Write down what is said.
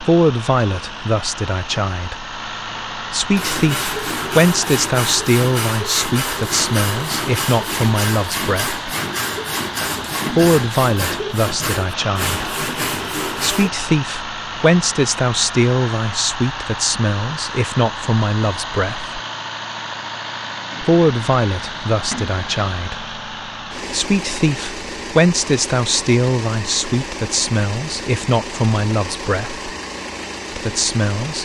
Forward, violet, thus did I chide. Sweet thief, whence didst thou steal thy sweet that smells, if not from my love's breath? Forward, violet, thus did I chide. Sweet thief, whence didst thou steal thy sweet that smells, if not from my love's breath? Forward, violet, thus did I chide. Sweet thief, whence didst thou steal thy sweet that smells, if not from my love's breath? That smells,